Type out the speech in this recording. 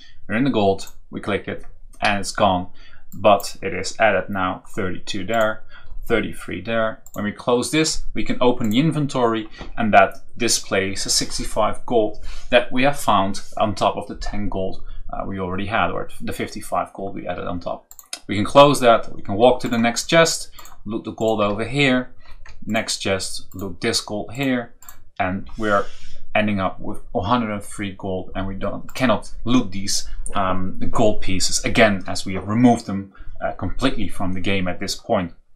We're in the gold, we click it, and it's gone. But it is added now, 32 there, 33 there. When we close this, we can open the inventory, and that displays the 65 gold that we have found on top of the 10 gold we already had, or the 55 gold we added on top. We can close that, we can walk to the next chest, loot the gold over here, next chest, loot this gold here, and we're ending up with 103 gold, and we cannot loot these gold pieces again, as we have removed them completely from the game at this point.